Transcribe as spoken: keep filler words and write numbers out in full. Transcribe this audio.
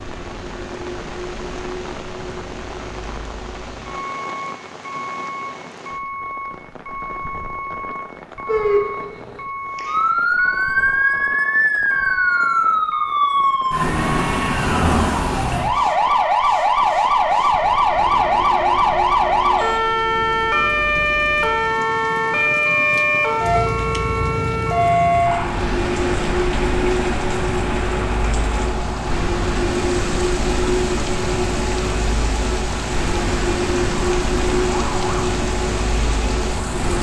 (no speech)